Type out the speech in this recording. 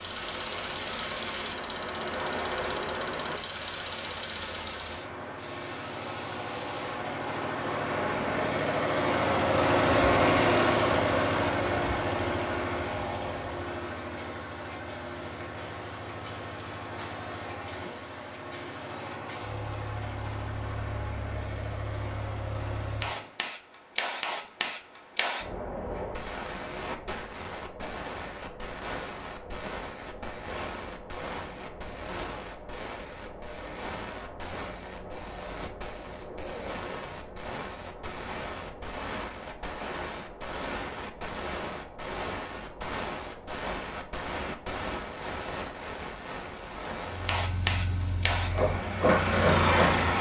(no speech)